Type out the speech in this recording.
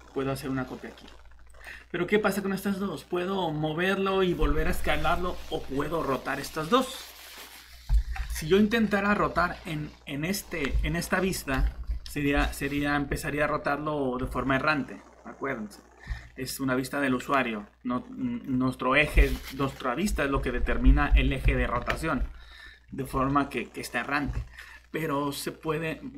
puedo hacer una copia aquí. Pero ¿qué pasa con estas dos? Puedo moverlo y volver a escalarlo, o puedo rotar estas dos. Si yo intentara rotar en esta vista, empezaría a rotarlo de forma errante. Acuérdense, es una vista del usuario. Nuestro eje, nuestra vista es lo que determina el eje de rotación, de forma que está errante. Pero se puede